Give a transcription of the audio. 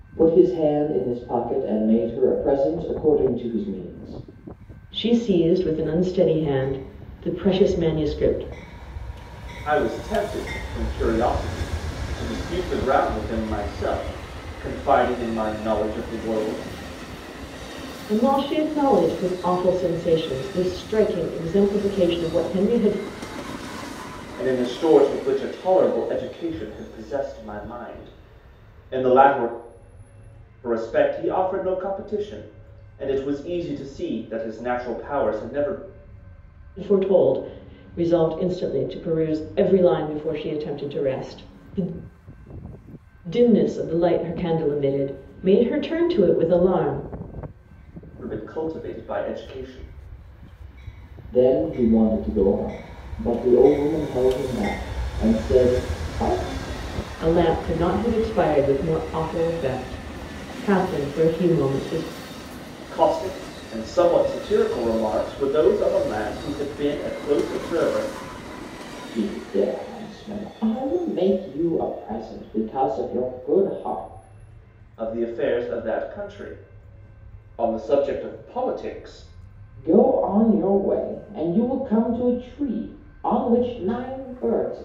put his hand in his pocket and made her a present according to his means. She seized with an unsteady hand the precious manuscript. I was tempted from curiosity to dispute the ground with him myself, confiding in my knowledge of the world. And while she acknowledged his awful sensations, this striking exemplification of what Henry had... And in the stores with which a tolerable education had possessed my mind, in the latter, for respect, he offered no competition, and it was easy to see that his natural powers had never... Foretold, resolved instantly to peruse every line before she attempted to rest. The dimness of the light her candle emitted made her turn to it with alarm. Been cultivated by education. Then he wanted to go on, but the old woman held him back and said, "What?" A lamp could not have expired with more awful effect. Catherine, for a few moments, was... Caustic and somewhat satirical remarks were those of a man who had been a close observer. "You dear huntsman, I will make you a present because of your good heart." Of the affairs of that country. On the subject of politics. "Go on your way, and you will come to a tree on which 9 birds